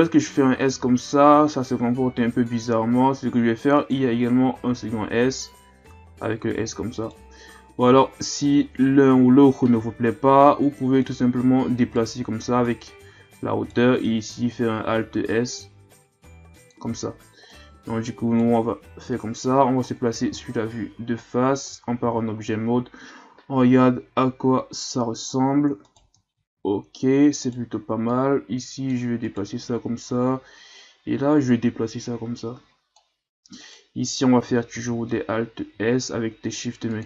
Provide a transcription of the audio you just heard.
Lorsque je fais un S comme ça se comporte un peu bizarrement. Ce que je vais faire, il y a également un second S avec un S comme ça. Ou alors, si l'un ou l'autre ne vous plaît pas, vous pouvez tout simplement déplacer comme ça avec la hauteur et ici faire un Alt S comme ça. Donc du coup, nous on va faire comme ça. On va se placer sur la vue de face. On part en objet mode. On regarde à quoi ça ressemble. Ok, c'est plutôt pas mal. Ici, je vais déplacer ça comme ça. Et là, je vais déplacer ça comme ça. Ici, on va faire toujours des Alt S avec des Shift main.